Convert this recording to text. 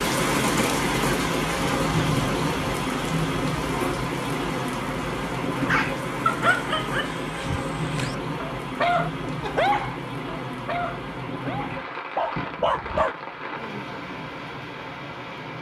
(no speech)